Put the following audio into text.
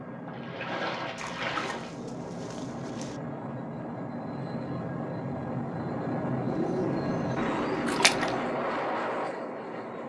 (no speech)